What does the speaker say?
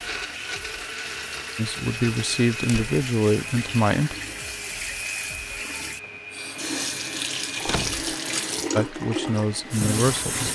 would be received individually into my which knows universals.